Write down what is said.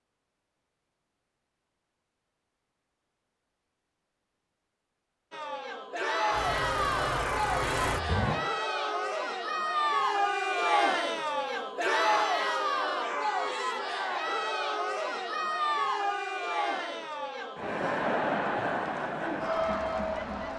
(no speech)